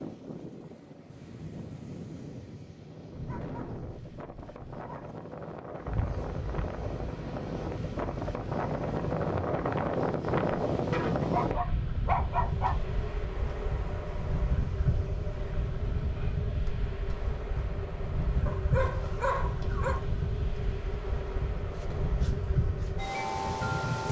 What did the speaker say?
(no speech)